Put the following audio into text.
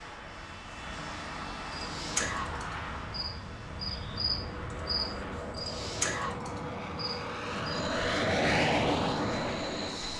(no speech)